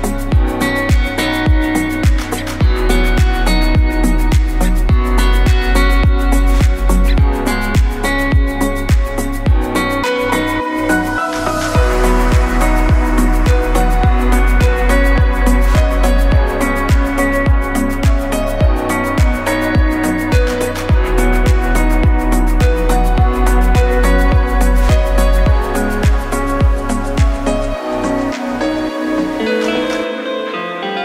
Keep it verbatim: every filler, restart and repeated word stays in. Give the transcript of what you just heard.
(no speech)